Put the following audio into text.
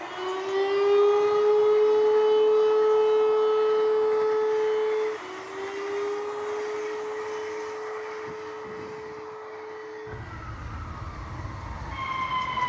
(no speech)